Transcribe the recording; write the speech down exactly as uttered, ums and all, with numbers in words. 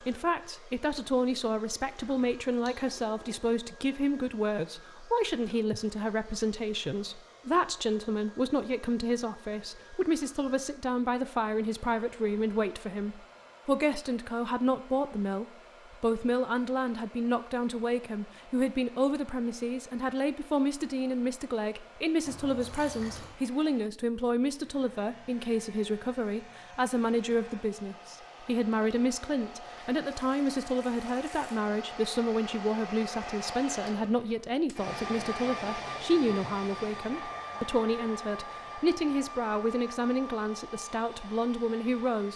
In fact, if that attorney saw a respectable matron like herself disposed to give him good words, why shouldn't he listen to her representations? That gentleman was not yet come to his office. Would Missus Tulliver sit down by the fire in his private room and wait for him? For Guest and Co had not bought the mill. Both mill and land had been knocked down to Wakeham, who had been over the premises and had laid before Mister Dean and Mister Glegg, in Missus Tulliver's presence, his willingness to employ Mister Tulliver, in case of his recovery, as the manager of the business. He had married a Miss Clint, and at the time Missus Tulliver had heard of that marriage, the summer when she wore her blue satin spencer and had not yet any thoughts of Mister Tulliver, she knew no harm of Wakeham. The attorney entered, knitting his brow with an examining glance at the stout, blonde woman who rose,